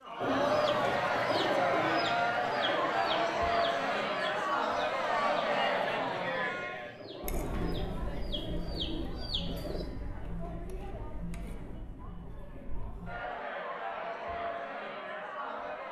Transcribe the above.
(no speech)